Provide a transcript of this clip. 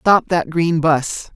Stop that green bus.